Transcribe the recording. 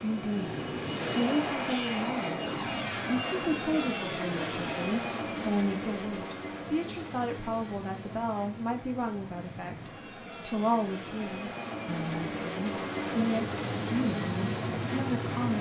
Indeed. Many companies now instantly close it before night begins, only for worse. Beatrice thought it probable that the bell might be rung without effect, till all was green. And yet, do you know, you have a calm